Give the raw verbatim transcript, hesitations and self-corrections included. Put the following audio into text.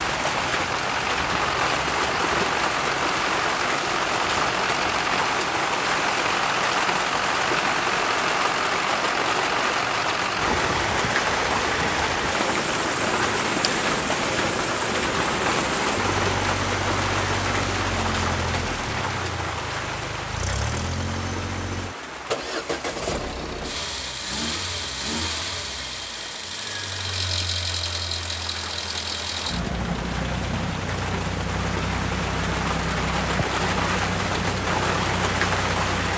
(no speech)